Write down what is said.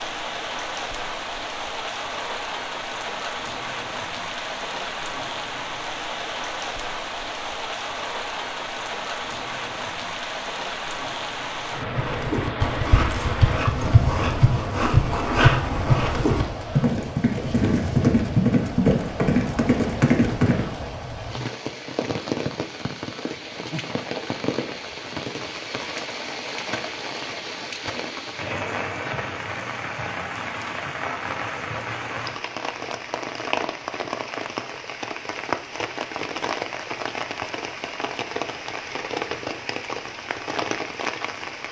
(no speech)